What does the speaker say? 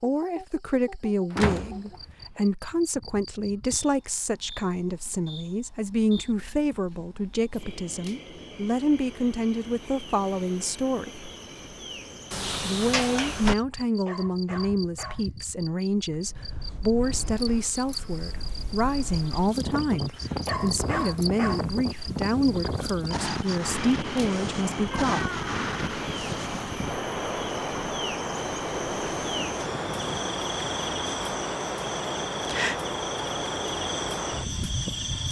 or if the critic be a Whig, and consequently dislikes such kind of similes as being too favourable to Jacobitism, let him be contented with the following story. The way, now tangled among the nameless peaks and ranges, bore steadily southward, rising all the time, in spite of many brief downward curves where a steep gorge must be crossed.